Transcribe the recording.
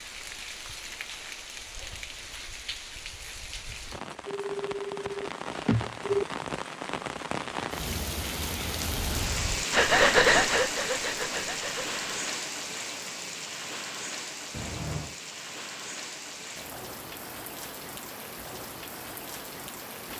(no speech)